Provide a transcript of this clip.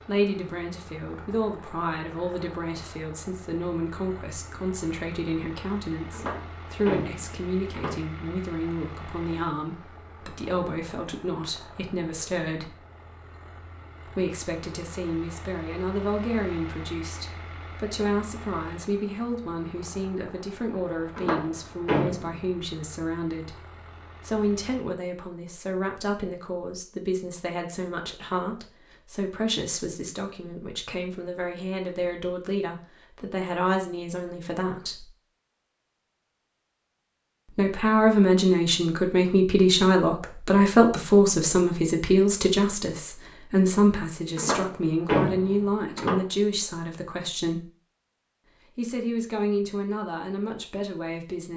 Lady de Brantefield, with all the pride of all the De Brantefields since the Norman Conquest concentrated in her countenance, threw an excommunicating, withering look upon the arm, but the elbow felt it not; it never stirred. We expected to see in Miss Berry another vulgarian produced; but to our surprise we beheld one who seemed of a different order of beings from those by whom she was surrounded. So intent were they upon this, so wrapped up in the cause, the business they had so much at heart, so precious was this document which came from the very hand of their adored leader, that they had eyes and ears only for that. No power of imagination could make me pity Shylock, but I felt the force of some of his appeals to justice, and some passages struck me in quite a new light, on the Jewish side of the question. He said he was going into another and a much better way of business.